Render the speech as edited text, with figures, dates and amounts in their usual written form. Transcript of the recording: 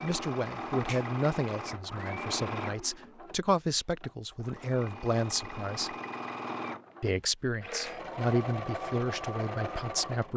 Mr. Wang, who had had nothing else in his mind for several nights, took off his spectacles with an air of bland surprise. The experience, not even to be flourished away by Potsnap